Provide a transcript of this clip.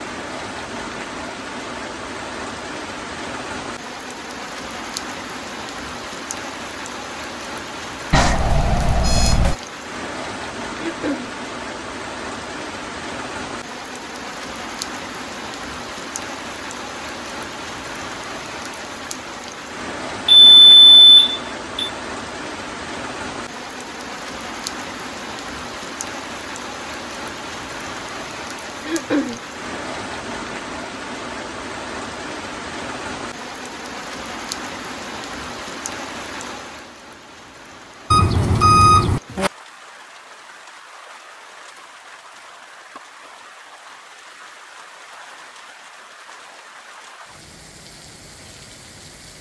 (no speech)